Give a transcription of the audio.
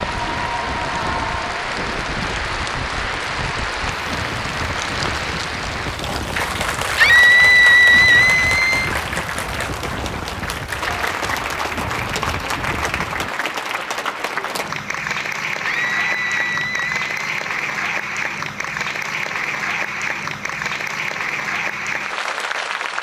(no speech)